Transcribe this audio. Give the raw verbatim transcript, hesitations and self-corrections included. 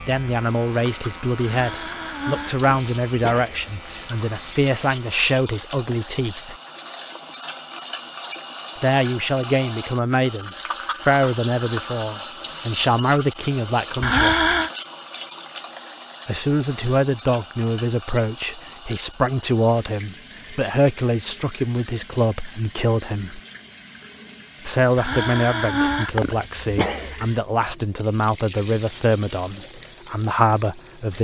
Then the animal raised his bloody head, looked around in every direction, and in a fierce anger showed his ugly teeth. There you shall again become a maiden, fairer than ever before, and shall marry the king of that country. As soon as the two-headed dog knew of his approach, he sprang toward him, but Hercules struck him with his club and killed him. Sailed after many adventures into the Black Sea, and at last into the mouth of the river Thermodon, and the harbour of the